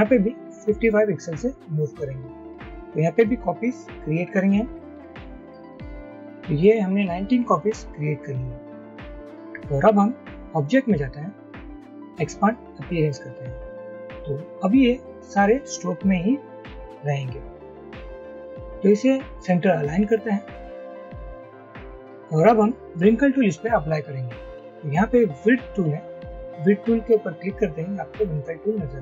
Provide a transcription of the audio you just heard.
यहाँ पे भी 55 एक्सेल से मूव करेंगे। तो यहाँ पे भी कॉपीज क्रिएट करेंगे। तो ये हमने 19 कॉपीज क्रिएट कर ली। और अब हम ऑब्जेक्ट में जाते हैं, एक्सपांड अपीयरेंस करते हैं। तो अभी ये सारे स्ट्रोक में ही रहेंगे। तो इसे सेंटर अलाइन करते हैं और अब हम व्रिंकल टूल इस पे अप्लाई करेंगे। तो यहाँ पे विड्थ टूल है, विड्थ टूल के ऊपर क्लिक करते हैं आपको व्रिंकल टूल नजर